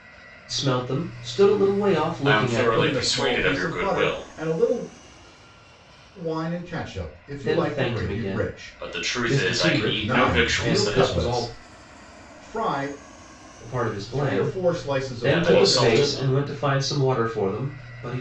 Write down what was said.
smelt them, stood a little way off looking at them. I'm thoroughly persuaded of your goodwill. And a little wine and ketchup, if you like to bring you rich. But the truth is, I can eat no victuals that is all fried. Part of his plan. 3 or 4 slices of then took his face and went to find some water for them.